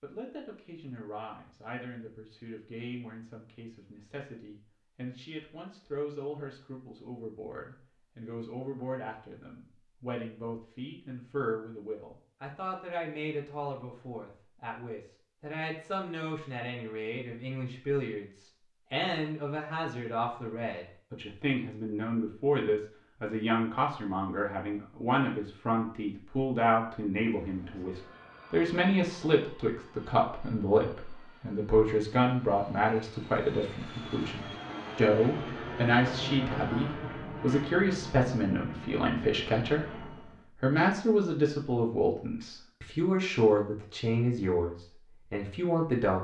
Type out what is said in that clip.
but let that occasion arise, either in the pursuit of game or in some case of necessity, and she at once throws all her scruples overboard, and goes overboard after them, wetting both feet and fur with a will. I thought that I made a tolerable fourth, at whist, that I had some notion at any rate of English billiards, and of a hazard off the red. Such a thing has been known before this, as a young costermonger having one of his front teeth pulled out to enable him to whistle. There is many a slip twixt the cup and the lip, and the poacher's gun brought matters to quite a different conclusion. Joe, a nice she-tabby, was a curious specimen of a feline fish-catcher. Her master was a disciple of Walton's. If you are sure that the chain is yours, and if you want the dog